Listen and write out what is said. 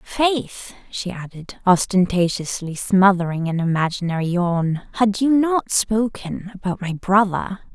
"Faith," she added, ostentatiously smothering an imaginary yawn, "had you not spoken about my brother,